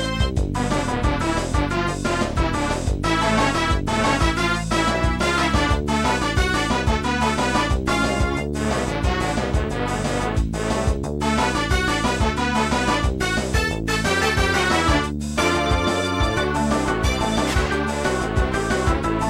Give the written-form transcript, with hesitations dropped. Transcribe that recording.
(no speech)